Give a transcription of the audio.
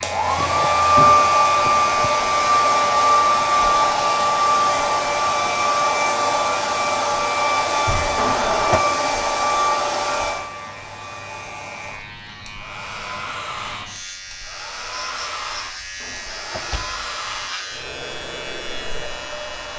(no speech)